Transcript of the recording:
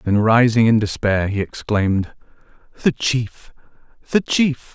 Then rising in despair, he exclaimed, "The chief! The chief!"